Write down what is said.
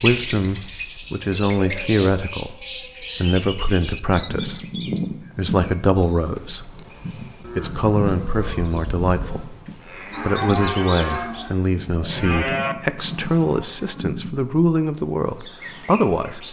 Wisdom which is only theoretical and never put into practice is like a double rose. Its color and perfume are delightful, but it withers away and leaves no seed. External assistance for the ruling of the world. Otherwise,